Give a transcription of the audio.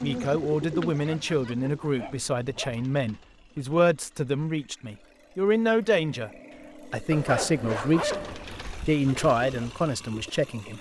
Mikko ordered the women and children in a group beside the chained men. His words to them reached me. "You're in no danger." I think our signals reached him. Dean tried and Coniston was checking him.